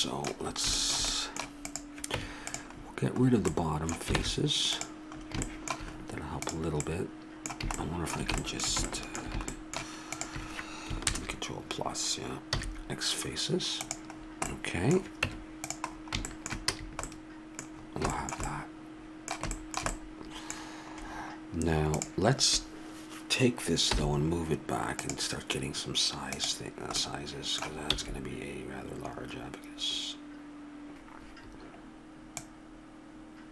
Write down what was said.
So let's get rid of the bottom faces. That'll help a little bit. I wonder if I can just Control plus, yeah. X faces. Okay. We'll have that. Now let's take this though and move it back and start getting some sizes, because that's going to be a rather large abacus.